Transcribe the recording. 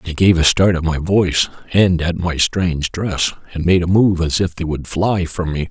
They gave a start at my voice and at my strange dress, and made a move as if they would fly from me,